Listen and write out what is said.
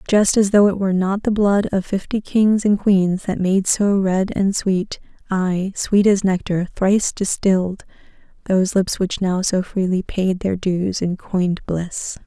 just as though it were not the blood of 50 kings and queens that made so red and sweet, aye, sweet as nectar, thrice distilled, those lips which now so freely paid their dues in coined bliss.